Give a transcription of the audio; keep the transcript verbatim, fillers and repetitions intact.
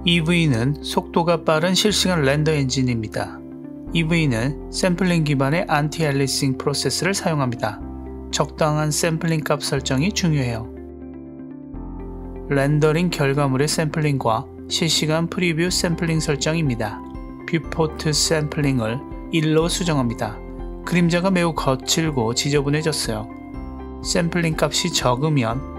이브이는 속도가 빠른 실시간 렌더 엔진입니다. 이브이는 샘플링 기반의 안티-앨리싱 프로세스를 사용합니다. 적당한 샘플링 값 설정이 중요해요. 렌더링 결과물의 샘플링과 실시간 프리뷰 샘플링 설정입니다. 뷰포트 샘플링을 일로 수정합니다. 그림자가 매우 거칠고 지저분해졌어요. 샘플링 값이 적으면